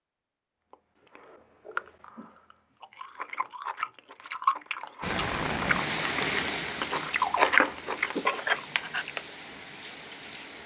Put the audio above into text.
(no speech)